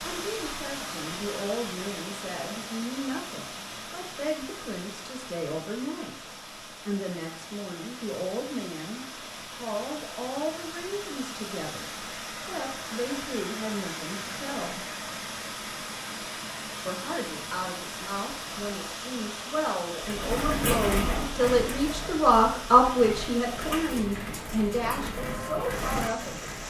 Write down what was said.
The king's husband, who all dream said, knew nothing, but begged the prince to stay overnight. And the next morning the old man called all the ravens together, but they too had nothing to tell. For hardly out of its mouth when its stream swelled and overflowed till it reached the rock up which he had climbed, and dashed so far up